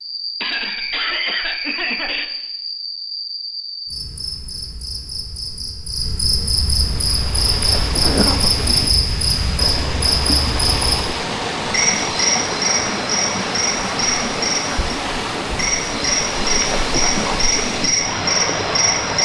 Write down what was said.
(no speech)